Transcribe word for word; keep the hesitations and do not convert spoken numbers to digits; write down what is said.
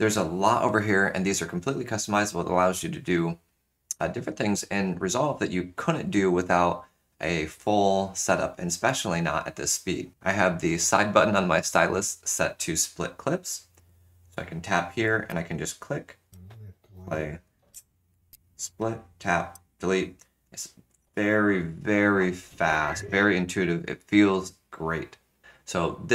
There's a lot over here, and these are completely customizable. It allows you to do uh, different things in Resolve that you couldn't do without a full setup, and especially not at this speed. I have the side button on my stylus set to split clips. So I can tap here and I can just click, play, split, tap, delete. It's very, very fast, very intuitive. It feels great. So this